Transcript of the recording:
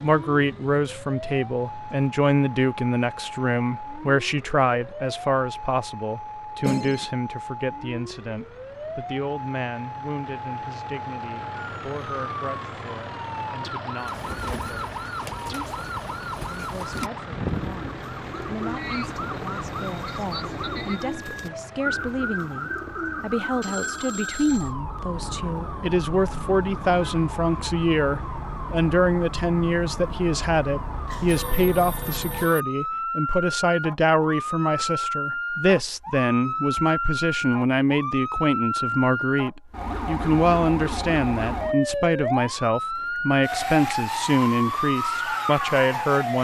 Marguerite rose from table and joined the Duke in the next room, where she tried, as far as possible, to induce him to forget the incident. But the old man, wounded in his dignity, bore her a grudge for it, and could not forgive her. Instantly, was dreadfully alarmed, and in that instant the last barrel fell, and desperately, scarce believingly, I beheld how it stood between them, those two. It is worth 40,000 francs a year, and during the 10 years that he has had it, he has paid off the security and put aside a dowry for my sister. This, then, was my position when I made the acquaintance of Marguerite. You can well understand that, in spite of myself, my expenses soon increased. Much I had heard once